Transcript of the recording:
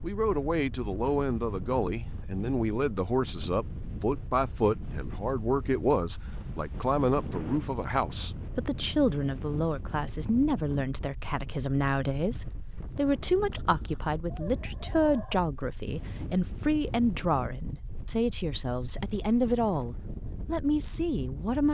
We rode away to the low end of the gully, and then we led the horses up, foot by foot, and hard work it was, like climbing up the roof of a house. But the children of the lower classes never learned their catechism nowadays. They were too much occupied with literature, geography, and free and drawing. Say to yourselves at the end of it all, let me see, what am